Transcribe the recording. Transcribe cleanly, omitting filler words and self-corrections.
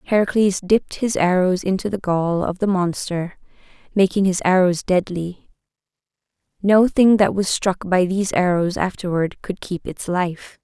Heracles dipped his arrows into the gall of the monster, making his arrows deadly. No thing that was struck by these arrows afterward could keep its life.